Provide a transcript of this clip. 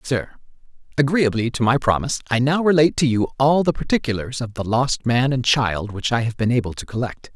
Sir, agreeably to my promise, I now relate to you all the particulars of the lost man and child which I have been able to collect.